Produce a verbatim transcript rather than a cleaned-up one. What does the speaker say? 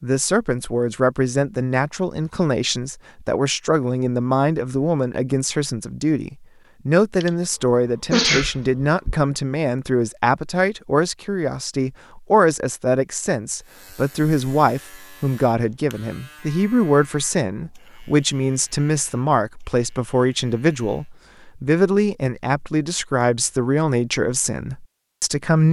The serpent's words represent the natural inclinations that were struggling in the mind of the woman against her sense of duty. Note that in this story, the temptation did not come to man through his appetite or his curiosity or his aesthetic sense, but through his wife, whom God had given him. The Hebrew word for sin, which means to miss the mark placed before each individual, vividly and aptly describes the real nature of sin. It's to come